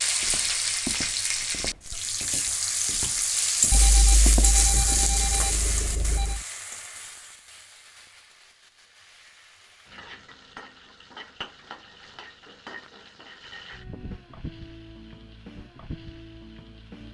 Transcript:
(no speech)